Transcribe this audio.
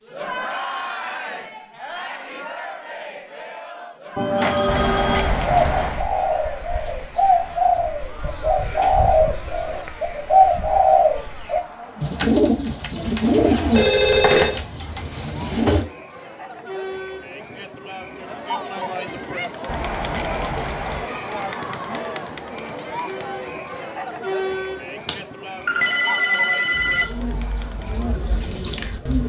Surprise! Happy birthday, Phil!